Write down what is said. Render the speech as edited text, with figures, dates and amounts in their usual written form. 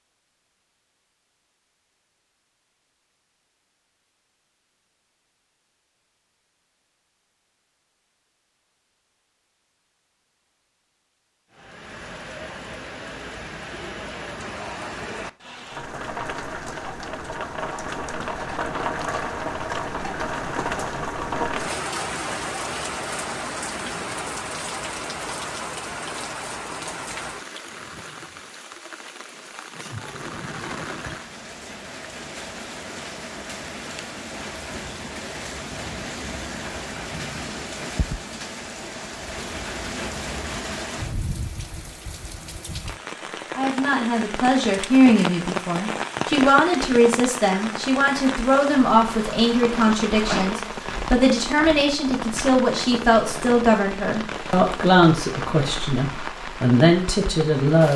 I have not had the pleasure of hearing of you before. She wanted to resist them. She wanted to throw them off with angry contradictions, but the determination to conceal what she felt still governed her. Dark glance at the questioner, and then tittered a low,